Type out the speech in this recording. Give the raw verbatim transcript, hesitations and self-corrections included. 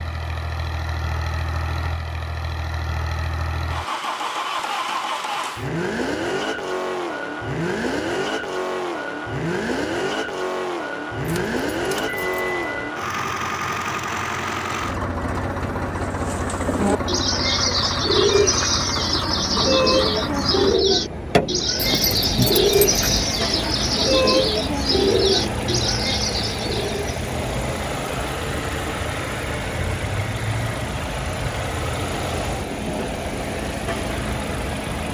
(no speech)